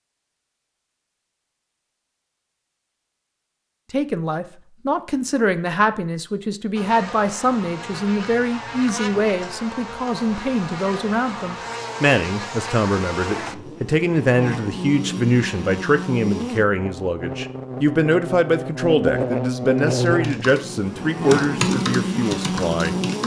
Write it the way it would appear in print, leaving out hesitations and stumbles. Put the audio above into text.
Taken life, not considering the happiness which is to be had by some natures in the very easy way of simply causing pain to those around them. Manning, as Tom remembered it, had taken advantage of the huge Venusian by tricking him into carrying his luggage. You've been notified by the control deck that it has been necessary to jettison 3/4 of your fuel supply.